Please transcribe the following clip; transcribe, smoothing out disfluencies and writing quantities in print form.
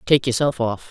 Take yourself off.